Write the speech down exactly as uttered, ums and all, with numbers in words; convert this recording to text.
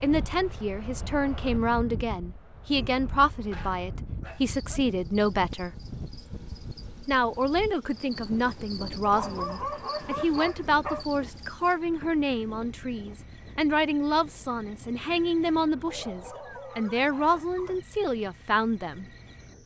In the tenth year his turn came round again. He again profited by it. He succeeded no better. Now Orlando could think of nothing but Rosalind, and he went about the forest carving her name on trees, and writing love sonnets and hanging them on the bushes, and there Rosalind and Celia found them.